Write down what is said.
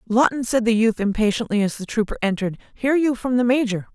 Lawton, said the youth impatiently as the trooper entered. "Hear you from the Major."